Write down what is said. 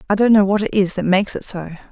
I don't know what it is that makes it so.